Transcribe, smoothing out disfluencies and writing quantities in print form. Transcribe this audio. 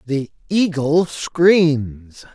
The eagle screams.